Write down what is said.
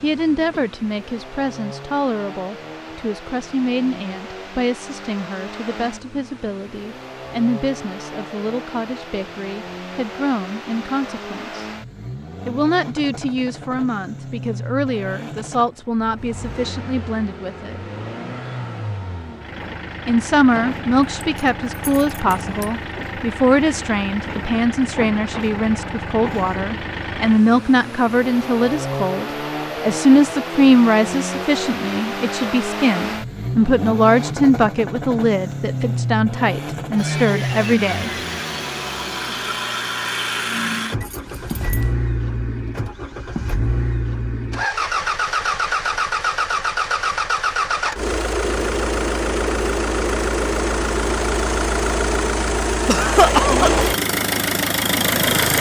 He had endeavored to make his presence tolerable to his crusty maiden aunt by assisting her to the best of his ability, and the business of the little cottage bakery had grown in consequence. It will not do to use for a month, because earlier the salts will not be sufficiently blended with it. In summer, milk should be kept as cool as possible. Before it is strained, the pans and strainer should be rinsed with cold water, and the milk not covered until it is cold. As soon as the cream rises sufficiently, it should be skimmed and put in a large tin bucket with a lid that fits down tight and stirred every day.